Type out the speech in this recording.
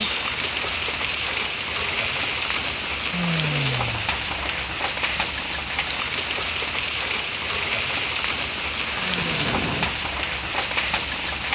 (no speech)